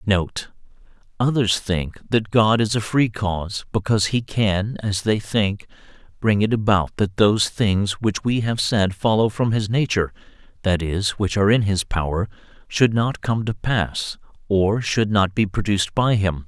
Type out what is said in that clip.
Note: others think that God is a free cause because He can, as they think, bring it about that those things which we have said follow from His nature, that is, which are in His power, should not come to pass, or should not be produced by Him.